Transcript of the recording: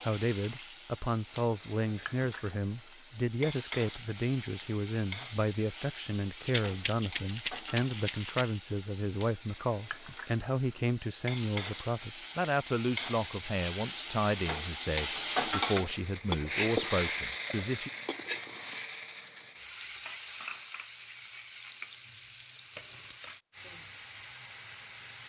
How David, Upon Saul's Laying Snares For Him, Did Yet Escape The Dangers He Was In By The Affection And Care Of Jonathan, And The Contrivances Of His Wife Michal; And How He Came To Samuel The Prophet. Let out a loose lock of hair once tied in, he said, before she had moved or spoken, as if he...